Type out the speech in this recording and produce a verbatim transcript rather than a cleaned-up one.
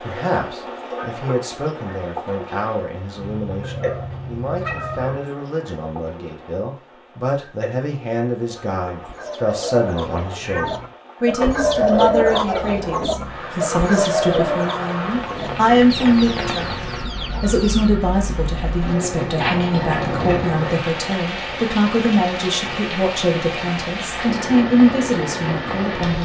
Perhaps, if he had spoken there for an hour in his illumination, he might have founded a religion on Ludgate Hill, but the heavy hand of his guide fell suddenly on his shoulder. Greetings to the mother of Euphrates. He saw the sister before you. I am from Newcastle. As it was not advisable to have the inspector hanging about the courtyard of the hotel, the clerk or the manager should keep watch over the Countess and detain any visitors who might call upon her.